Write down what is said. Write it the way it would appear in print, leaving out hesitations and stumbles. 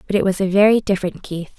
but it was a very different Keith.